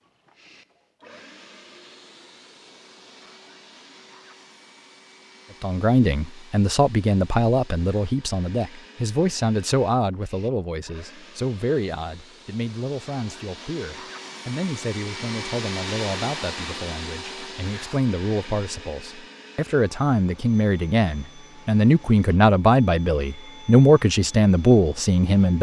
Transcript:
Kept on grinding, and the salt began to pile up in little heaps on the deck. His voice sounded so odd with the little voices, so very odd, it made little Franz feel queer. And then he said he was going to tell them a little about that beautiful language, and he explained the rule of participles. After a time, the king married again, and the new queen could not abide by Billy. No more could she stand the bull, seeing him and